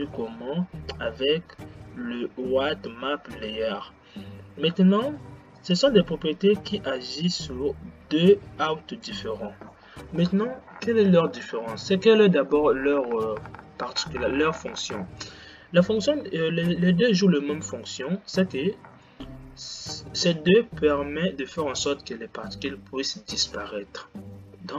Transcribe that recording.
comment avec le What Map Layer. Maintenant, ce sont des propriétés qui agissent sur deux outs différents. Maintenant, quelle est leur différence? C'est quelle est d'abord leur fonction? La fonction, les deux jouent la même fonction, c'est que ces deux permettent de faire en sorte que les particules puissent disparaître.